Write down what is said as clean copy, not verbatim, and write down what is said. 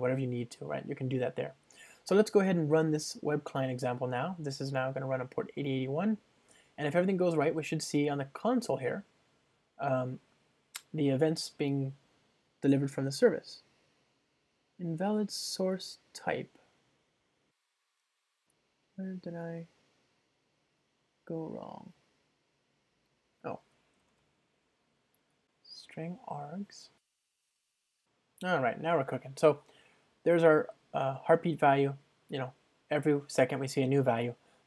whatever you need to, right? You can do that there. So let's go ahead and run this web client example now. This is now going to run on port 8081. And if everything goes right, we should see on the console here the events being delivered from the service. Invalid source type. Where did I go wrong? Oh. String args. Alright, now we're cooking. So there's our heartbeat value. You know, every second we see a new value.